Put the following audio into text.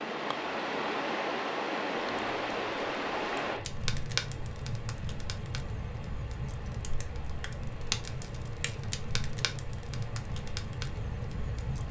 (no speech)